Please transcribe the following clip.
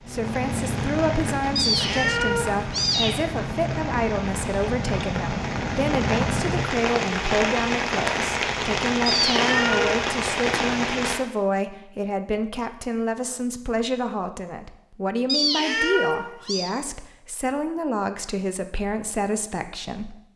Sir Francis threw up his arms and stretched himself, as if a fit of idleness had overtaken him, then advanced to the cradle and pulled down the clothes. Taking that town on the way to Switzerland through Savoy, it had been Captain Levison's pleasure to halt in it. "What do you mean by deal?" he asked, settling the logs to his apparent satisfaction.